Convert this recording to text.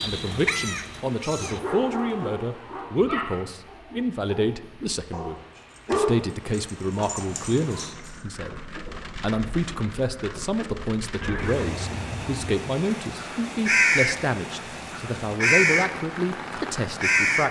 and a conviction on the charges of forgery and murder would, of course, invalidate the second will. He stated the case with remarkable clearness, he said, and I'm free to confess that some of the points that you've raised escaped my notice. Be less damaged, so that I was able accurately to test its refraction.